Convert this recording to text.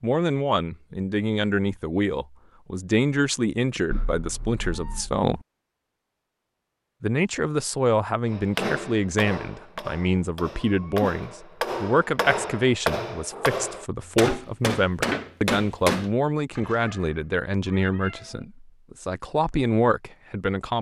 More than one, in digging underneath the wheel, was dangerously injured by the splinters of the stone. The nature of the soil having been carefully examined by means of repeated borings, the work of excavation was fixed for the 4th of November. The Gun Club warmly congratulated their engineer Murchison. The cyclopean work had been accomplished